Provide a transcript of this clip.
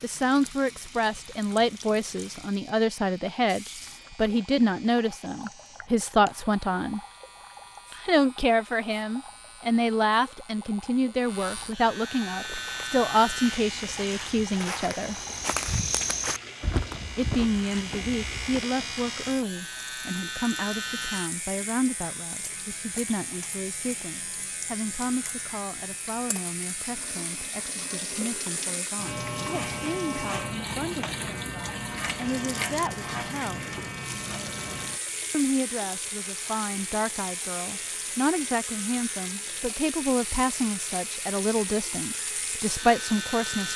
The sounds were expressed in light voices on the other side of the hedge, but he did not notice them. His thoughts went on. I don't care for him. And they laughed and continued their work without looking up, still ostentatiously accusing each other. It being the end of the week, he had left work early and had come out of the town by a roundabout route, which he did not usually frequent, having promised to call at a flour mill near Crestone to execute a commission for his aunt. He had seen caught in abundance came by, and it is that which held. Whom he addressed was a fine, dark-eyed girl, not exactly handsome, but capable of passing as such at a little distance, despite some coarseness